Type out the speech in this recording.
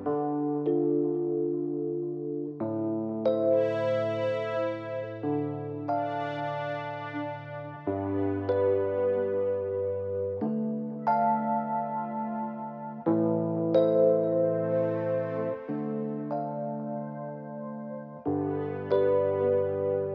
(no speech)